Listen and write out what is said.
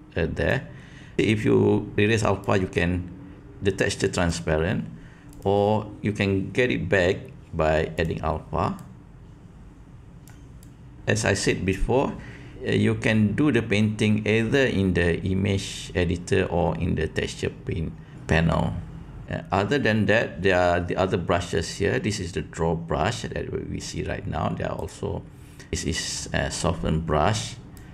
there. If you erase alpha, you can detach the transparent, or you can get it back by adding alpha. As I said before, you can do the painting either in the image editor or in the texture paint panel. Other than that, there are the other brushes here. This is the draw brush that we see right now. There are also, this is a soften brush.